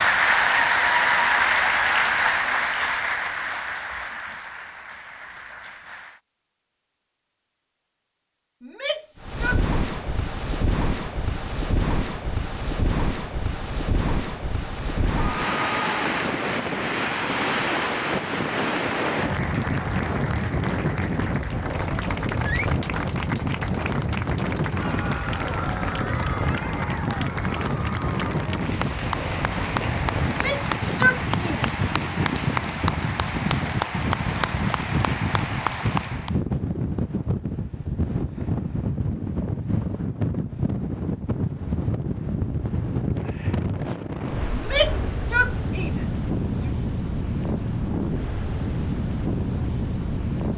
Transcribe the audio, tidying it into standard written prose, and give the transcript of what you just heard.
(no speech)